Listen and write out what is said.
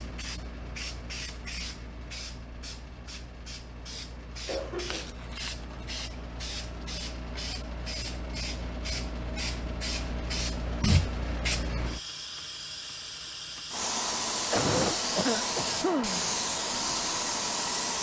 (no speech)